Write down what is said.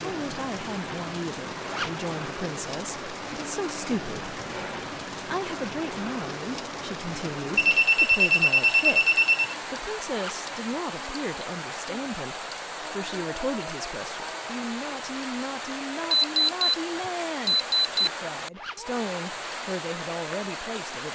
I wish I hadn't won either, rejoined the princess. It is so stupid. I have a great mind, she continued, to play them all a trick. The princess did not appear to understand him, for she retorted his question. You naughty, naughty, naughty, naughty man, she cried. Stone, where they had already placed a